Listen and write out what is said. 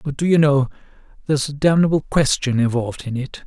But do you know, there's a damnable question involved in it.